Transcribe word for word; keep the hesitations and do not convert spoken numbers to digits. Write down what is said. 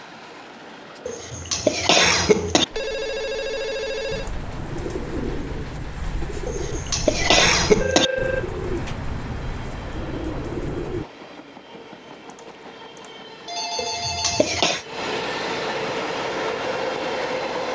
(no speech)